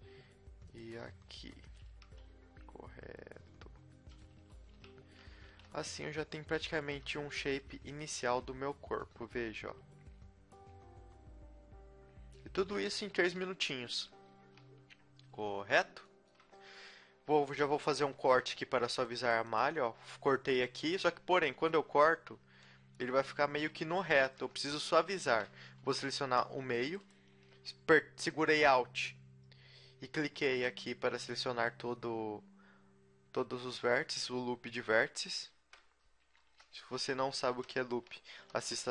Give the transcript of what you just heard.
e aqui. Correto. Assim eu já tenho praticamente um shape inicial do meu corpo, veja, ó. E tudo isso em 3 minutinhos. Correto? Já vou fazer um corte aqui para suavizar a malha, ó. Cortei aqui, só que porém, quando eu corto, ele vai ficar meio que no reto. Eu preciso suavizar. Vou selecionar o meio, segurei Alt e cliquei aqui para selecionar todos os vértices, o loop de vértices. Se você não sabe o que é loop, assista